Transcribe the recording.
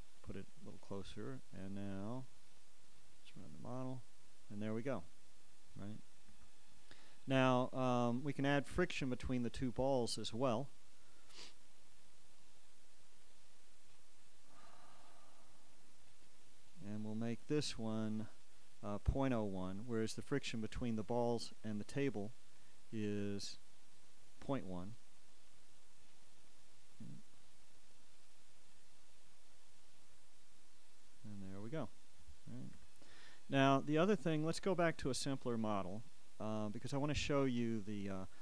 put it a little closer, and now let's run the model, and there we go. Right. Now we can add friction between the two balls as well. And we'll make this one 0.01, whereas the friction between the balls and the table is 0.1. And there we go. Right. Now the other thing, let's go back to a simpler model because I want to show you the